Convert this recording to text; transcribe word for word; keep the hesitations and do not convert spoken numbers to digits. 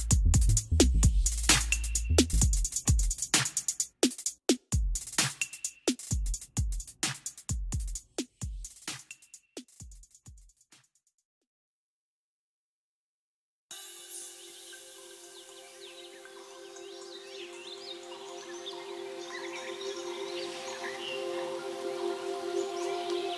(no speech)